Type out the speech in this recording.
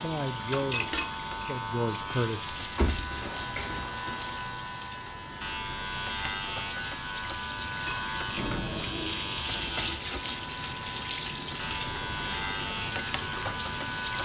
By George Curtis.